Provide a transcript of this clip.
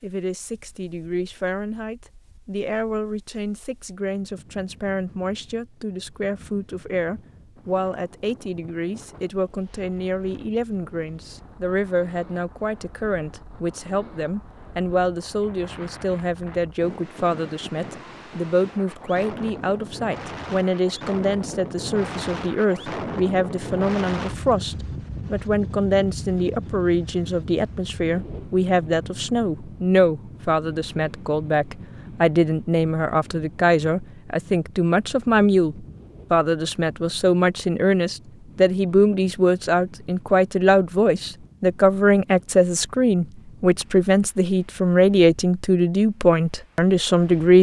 If it is 60 degrees Fahrenheit, the air will retain 6 grains of transparent moisture to the square foot of air, while at 80 degrees it will contain nearly 11 grains. The river had now quite a current, which helped them, and while the soldiers were still having their joke with Father de Smet, the boat moved quietly out of sight. When it is condensed at the surface of the earth, we have the phenomenon of frost, but when condensed in the upper regions of the atmosphere, we have that of snow. No, Father de Smet called back. I didn't name her after the Kaiser. I think too much of my mule. Father de Smet was so much in earnest that he boomed these words out in quite a loud voice. The covering acts as a screen, which prevents the heat from radiating to the dew point. Under some degree